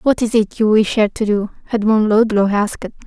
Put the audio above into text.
What is it you wish her to do? Edmond Ludlow asked.